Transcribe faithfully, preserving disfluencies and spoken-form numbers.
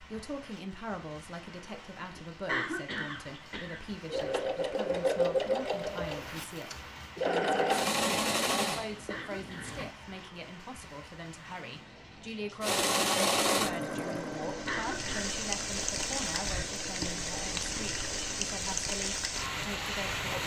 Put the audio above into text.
You're talking in parables like a detective out of a book, said Daunton, with a peevishness that his cousin Snarl could not entirely conceal. The roads had frozen stiff, making it impossible for them to hurry. Julia crossed the road during the walk, but when she left them at the corner where she turned into her own street, she said huskily, "I hope to go to